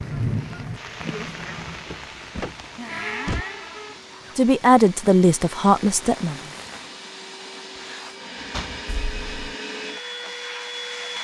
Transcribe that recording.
To be added to the list of heartless stepmothers.